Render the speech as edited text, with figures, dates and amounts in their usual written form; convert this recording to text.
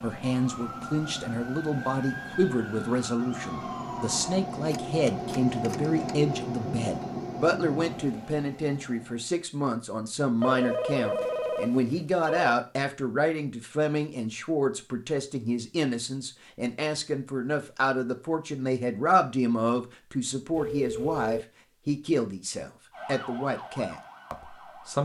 Her hands were clenched and her little body quivered with resolution. The snake-like head came to the very edge of the bed. Butler went to the penitentiary for 6 months on some minor count, and when he got out, after writing to Fleming and Schwartz protesting his innocence and asking for enough out of the fortune they had robbed him of to support his wife, he killed himself at the White Cat.